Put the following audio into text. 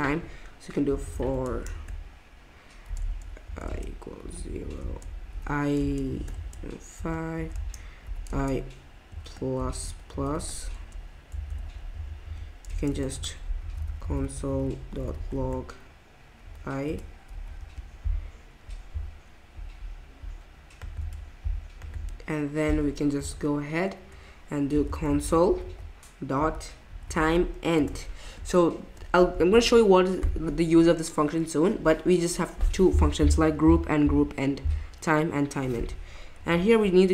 time. So you can do for I equals 0, I 5, I plus plus. You can just console.log I. And then we can just go ahead and do console.timeEnd. So I'm going to show you what is the use of this function soon, but we just have two functions like group and group end, time and time end. And here we need to